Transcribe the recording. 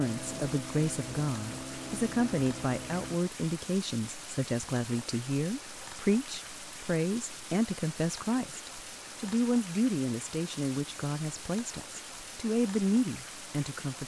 Of the grace of God is accompanied by outward indications such as gladly to hear, preach, praise, and to confess Christ, to do one's duty in the station in which God has placed us, to aid the needy, and to comfort